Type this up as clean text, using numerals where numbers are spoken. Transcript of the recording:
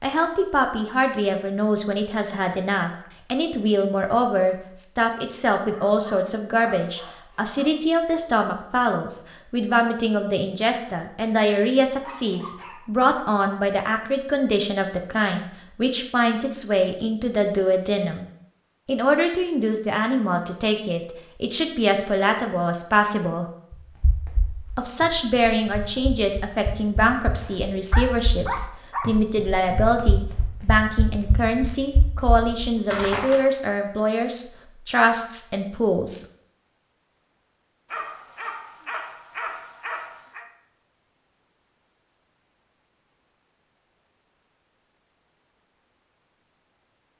A healthy puppy hardly ever knows when it has had enough, and it will, moreover, stuff itself with all sorts of garbage. Acidity of the stomach follows, with vomiting of the ingesta, and diarrhea succeeds, brought on by the acrid condition of the chyme, which finds its way into the duodenum. In order to induce the animal to take it, it should be as palatable as possible. Of such bearing are changes affecting bankruptcy and receiverships, limited liability, banking and currency, coalitions of laborers or employers, trusts, and pools.